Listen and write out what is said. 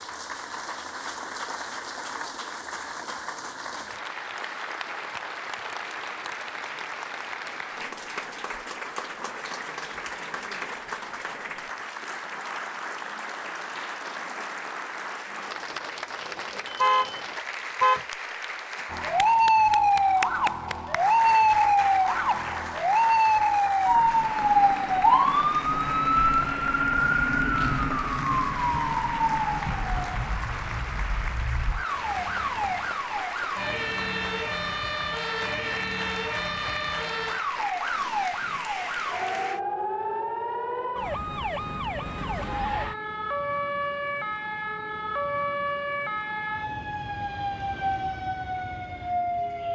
(no speech)